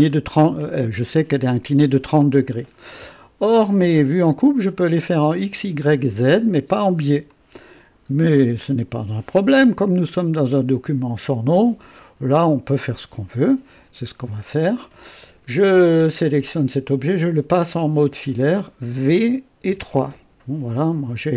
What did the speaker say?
Je sais qu'elle est inclinée de 30 degrés. Or, mes vues en coupe, je peux les faire en X, Y, Z, mais pas en biais. Mais ce n'est pas un problème, comme nous sommes dans un document sans nom, là on peut faire ce qu'on veut, c'est ce qu'on va faire. Je sélectionne cet objet, je le passe en mode filaire V et 3. Bon, voilà, moi j'ai